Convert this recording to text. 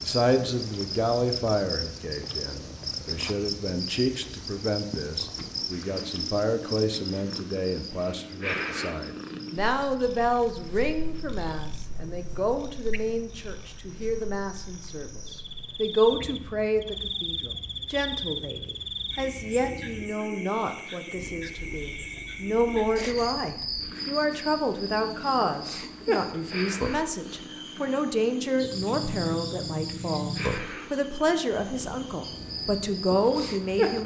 Sides of the galley fire had caved in. There should have been cheeks to prevent this. We got some fire clay cement today and plastered up the side. Now the bells ring for Mass, and they go to the main church to hear the Mass in service. They go to pray at the cathedral. Gentle lady, as yet you know not what this is to be. No more do I. You are troubled without cause. Do not refuse the message, for no danger nor peril that might fall, for the pleasure of his uncle. But to go he made him